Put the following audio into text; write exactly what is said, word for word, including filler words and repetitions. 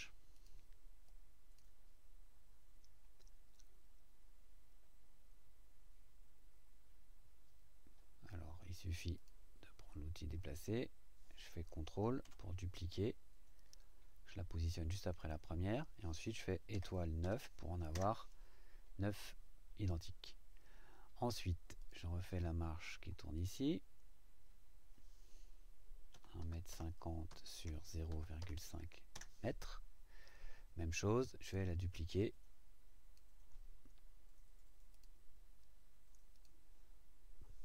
Alors il suffit de prendre l'outil déplacer, je fais contrôle pour dupliquer, je la positionne juste après la première et ensuite je fais étoile neuf pour en avoir neuf identiques. Ensuite je refais la marche qui tourne ici, un mètre cinquante sur zéro virgule cinq mètres. Même chose, je vais la dupliquer.